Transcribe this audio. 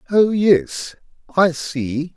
Oh, yes, I see.